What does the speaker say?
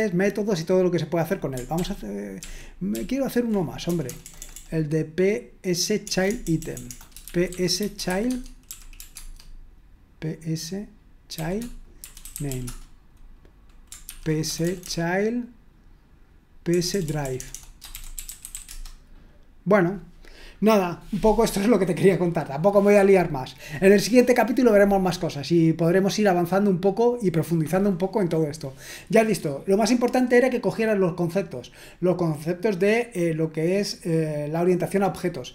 métodos y todo lo que se puede hacer con él. Vamos a hacer, quiero hacer uno más, hombre, el de PS Child Item, PS Child Name, PS Child, PS Drive. Bueno, nada, un poco esto es lo que te quería contar, tampoco me voy a liar más. En el siguiente capítulo veremos más cosas y podremos ir avanzando un poco y profundizando un poco en todo esto. Ya listo, lo más importante era que cogieras los conceptos de lo que es la orientación a objetos.